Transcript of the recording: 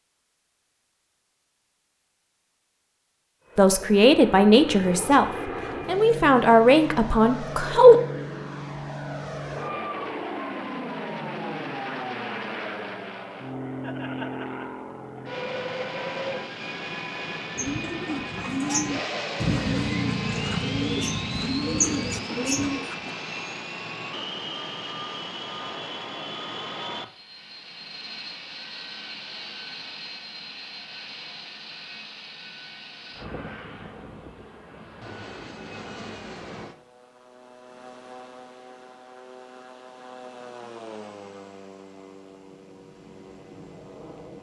those created by nature herself, and we found our rank upon